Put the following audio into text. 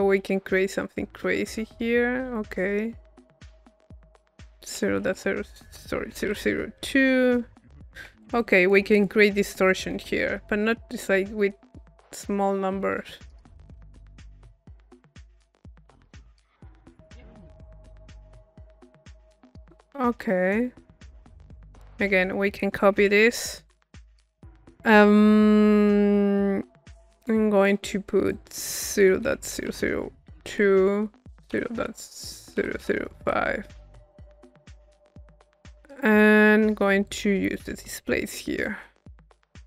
We can create something crazy here. Okay. 0.002. Okay, we can create distortion here, but not just like with small numbers. Okay. Again, we can copy this. I'm going to put 0.002, 0.005. And going to use the displays here.